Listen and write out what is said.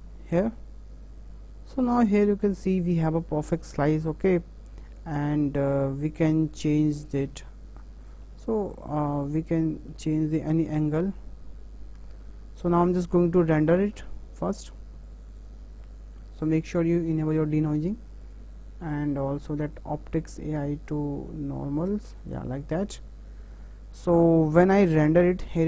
here. So now here you can see we have a perfect slice, okay, and we can change it. So we can change the any angle. So now I'm just going to render it first. So make sure you enable your denoising and also that optics AI to normals, yeah, like that. So when I render it, here